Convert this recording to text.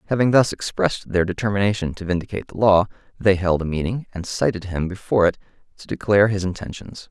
Having thus expressed their determination to vindicate the law, they held a meeting and cited him before it to declare his intentions.